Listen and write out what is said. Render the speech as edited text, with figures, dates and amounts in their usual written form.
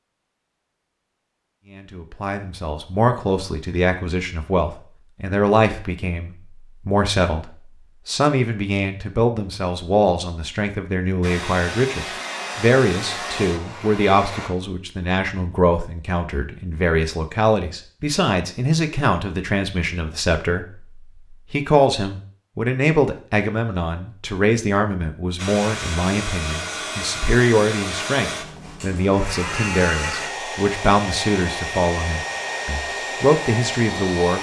began to apply themselves more closely to the acquisition of wealth, and their life became more settled. Some even began to build themselves walls on the strength of their newly acquired riches. Various, too, were the obstacles which the national growth encountered in various localities. Besides, in his account of the transmission of the scepter, he calls him, "What enabled Agamemnon to raise the armament was more, in my opinion, in superiority and strength than the oaths of Tyndareus, which bound the suitors to follow him." Wrote the history of the war